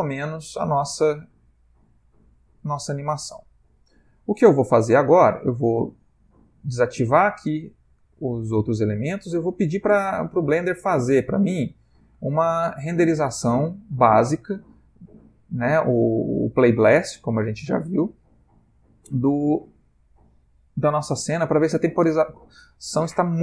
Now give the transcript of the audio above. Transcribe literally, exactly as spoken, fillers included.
menos a nossa, nossa animação. O que eu vou fazer agora? Eu vou desativar aqui os outros elementos, eu vou pedir para o Blender fazer para mim uma renderização básica, né, o, o Play Blast, como a gente já viu, do, da nossa cena, para ver se a temporização está muito